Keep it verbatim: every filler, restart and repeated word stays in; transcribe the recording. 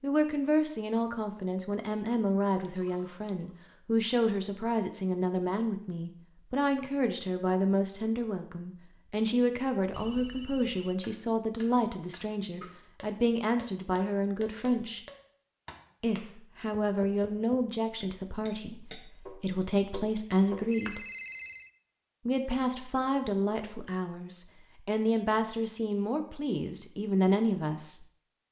We were conversing in all confidence when M M arrived with her young friend, who showed her surprise at seeing another man with me, but I encouraged her by the most tender welcome, and she recovered all her composure when she saw the delight of the stranger at being answered by her in good French. If, however, you have no objection to the party, it will take place as agreed. We had passed five delightful hours, and the ambassador seemed more pleased even than any of us.